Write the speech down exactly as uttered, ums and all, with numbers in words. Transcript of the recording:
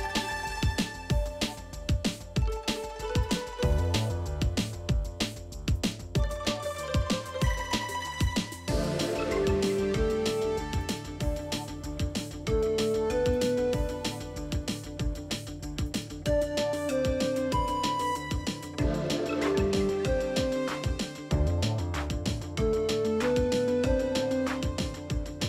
(no speech)